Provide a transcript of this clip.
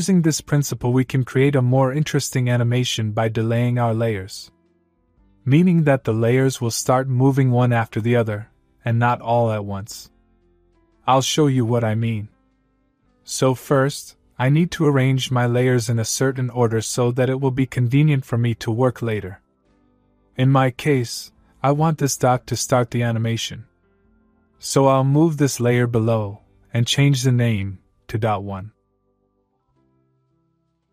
Using this principle, we can create a more interesting animation by delaying our layers, meaning that the layers will start moving one after the other, and not all at once. I'll show you what I mean. So first, I need to arrange my layers in a certain order so that it will be convenient for me to work later. In my case, I want this dot to start the animation. So I'll move this layer below, and change the name to dot 1.